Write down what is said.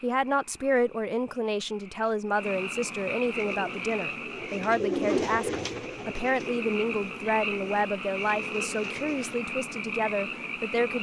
He had not spirit or inclination to tell his mother and sister anything about the dinner. They hardly cared to ask him. Apparently, the mingled thread in the web of their life was so curiously twisted together that there could